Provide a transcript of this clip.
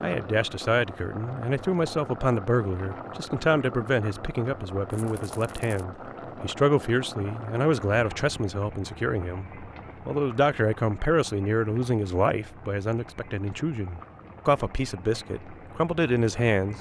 I had dashed aside the curtain, and I threw myself upon the burglar, just in time to prevent his picking up his weapon with his left hand. He struggled fiercely, and I was glad of Tressman's help in securing him, although the doctor had come perilously near to losing his life by his unexpected intrusion. He took off a piece of biscuit, crumpled it in his hands,